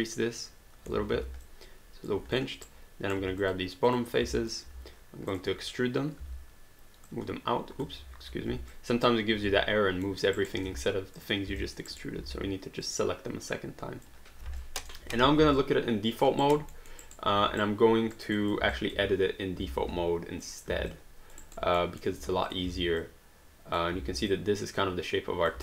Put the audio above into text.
increase this a little bit, so it's a little pinched. Then I'm going to grab these bottom faces, I'm going to extrude them, move them out. Oops, excuse me. Sometimes it gives you that error and moves everything instead of the things you just extruded, so we need to just select them a second time. And now I'm going to look at it in default mode, and I'm going to actually edit it in default mode instead, because it's a lot easier. And you can see that this is kind of the shape of our